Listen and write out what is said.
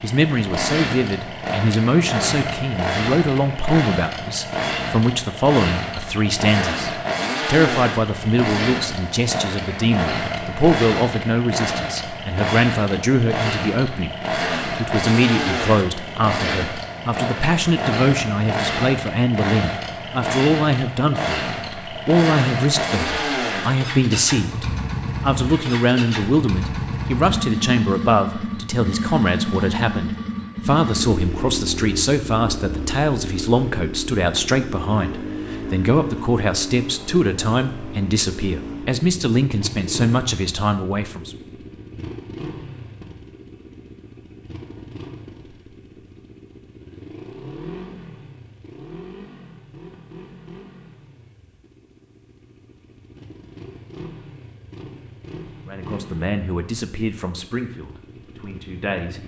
His memories were so vivid and his emotions so keen, he wrote a long poem about this, from which the following are 3 stanzas. Terrified by the formidable looks and gestures of the demon, the poor girl offered no resistance, and her grandfather drew her into the opening, which was immediately closed after her. After the passionate devotion I have displayed for Anne Boleyn, after all I have done for her, all I have risked for her, I have been deceived. After looking around in bewilderment, he rushed to the chamber above to tell his comrades what had happened. Father saw him cross the street so fast that the tails of his long coat stood out straight behind, then go up the courthouse steps 2 at a time and disappear. As Mr. Lincoln spent so much of his time away from ran across the man who had disappeared from Springfield between 2 days,